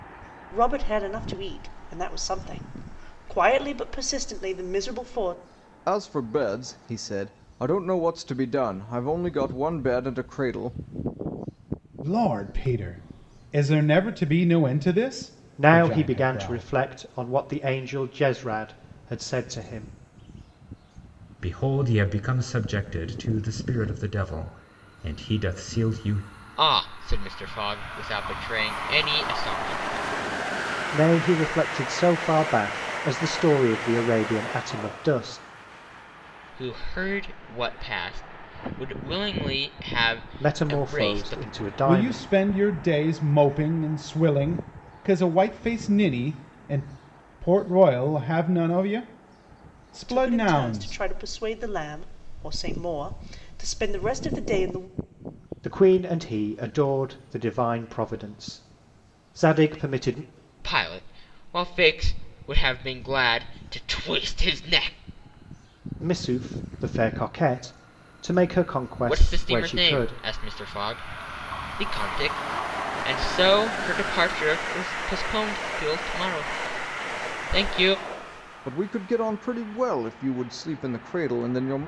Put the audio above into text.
Robert had enough to eat, and that was something. Quietly but persistently the miserable As for beds, he said, I don't know what's to be done. I've only got one bed and a cradle. Lord, Peter, is there never to be no end to this? Now he began to reflect on what the angel Jezrad had said to him. Behold, ye have become subjected to the spirit of the devil, and he doth seal you. Ah, said Mr. Fogg, without betraying any assumption. Now he reflected so far back as the story of the Arabian atom of dust, who heard what passed, would willingly have metamorphosed into a diamond. Will you spend your days moping and swilling, 'cause a white-faced ninny and Port Royal have none of you? Splud nouns. To try to persuade the Lamb, or St. Maur, to spend the rest of the day in the... The Queen and he adored the divine providence. Zadig permitted Pilate, while Fix would have been glad to twist his neck. Missouf, the fair coquette, to make her conquest What's the steamer's name? Could. Asked Mr. Fogg. The Convict. And so her departure was postponed till tomorrow. Thank you. But we could get on pretty well if you would sleep in the cradle and then your...